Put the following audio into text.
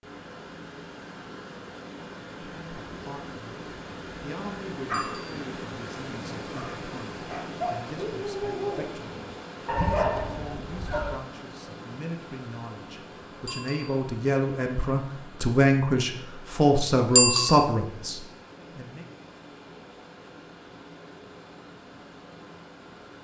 Partner, the army would recall the disease of unemployment and districts of victory. These reforms used the branches of military knowledge, which enabled the Yellow Emperor to vanquish for several sovereigns and make